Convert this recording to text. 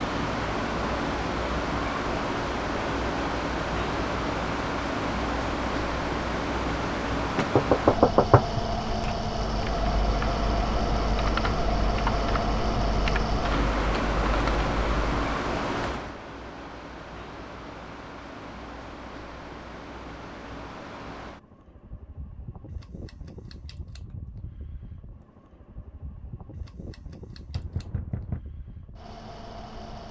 (no speech)